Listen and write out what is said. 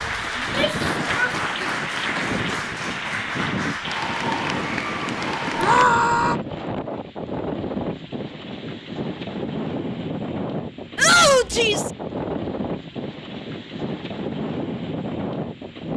Oh, jeez!